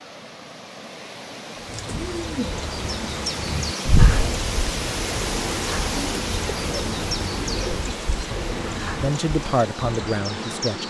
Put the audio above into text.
Then to depart upon the ground he stretched